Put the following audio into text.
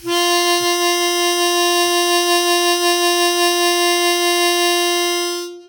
(no speech)